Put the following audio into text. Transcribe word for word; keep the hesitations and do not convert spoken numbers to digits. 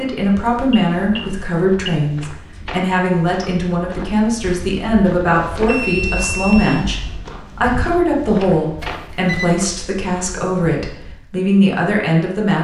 in a proper manner with covered trains, and having let into one of the canisters the end of about four feet of slow match, I covered up the hole and placed the cask over it, leaving the other end of the match